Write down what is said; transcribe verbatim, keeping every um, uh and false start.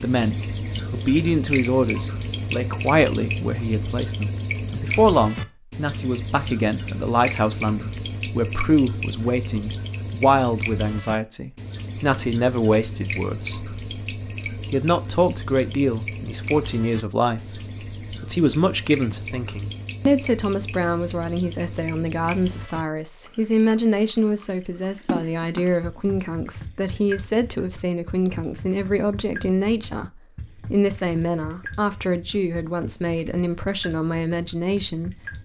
The men, obedient to his orders, lay quietly where he had placed them. And before long, Natty was back again at the lighthouse landing, where Prue was waiting, wild with anxiety. Natty never wasted words. He had not talked a great deal in his fourteen years of life, but he was much given to thinking. Ned Sir Thomas Browne was writing his essay on the Gardens of Cyrus. His imagination was so possessed by the idea of a quincunx that he is said to have seen a quincunx in every object in nature. In the same manner, after a Jew had once made an impression on my imagination,